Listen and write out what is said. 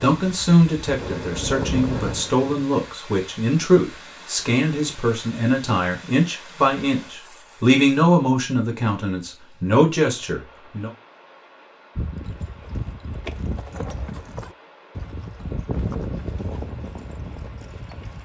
Duncan soon detected their searching but stolen looks, which, in truth, scanned his person and attire inch by inch, leaving no emotion of the countenance, no gesture, no...